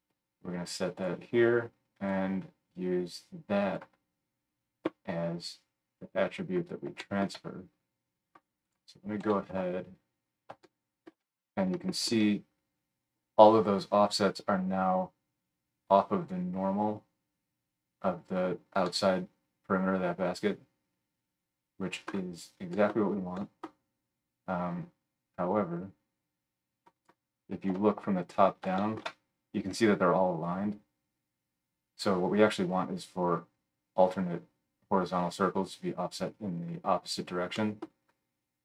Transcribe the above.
We're going to set that here and use that as the attribute that we transferred. So let me go ahead, and you can see all of those offsets are now off of the normal of the outside perimeter of that basket, which is exactly what we want. However, if you look from the top down, you can see that they're all aligned. So what we actually want is for alternate horizontal circles to be offset in the opposite direction.